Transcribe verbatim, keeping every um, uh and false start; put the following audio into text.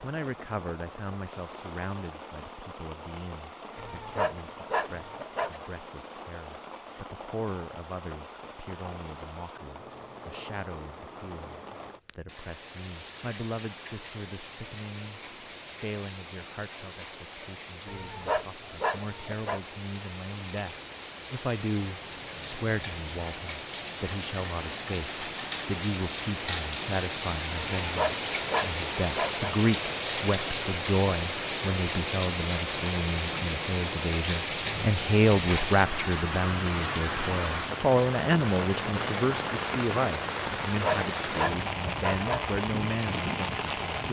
When I recovered, I found myself surrounded by the people of the inn. Their countenances expressed a breathless terror; but the horror of others appeared only as a mockery, a shadow of the fears that oppressed me. My beloved sister, the sickening failing of your heartfelt expectations is, in prospect, more terrible to me than my own death. If I do, swear to me, Walter, that he shall not escape, that you will seek him and satisfy my vengeance in his death." The Greeks wept for joy when they beheld the Mediterranean from the hills of Asia, and hailed with rapture the boundary of their toil. "Follow an animal which can traverse the sea of ice, and inhabit caves and dens where no man would venture to intrude.